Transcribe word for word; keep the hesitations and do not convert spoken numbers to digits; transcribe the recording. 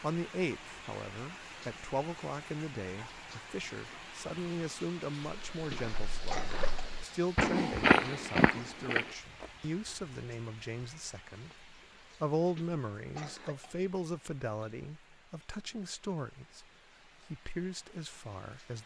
On the eighth, however, at twelve o'clock in the day, the Fisher suddenly assumed a much more gentle slope, still trending in a southeast direction. Use of the name of James the Second, of old memories, of fables of fidelity, of touching stories, he pierced as far as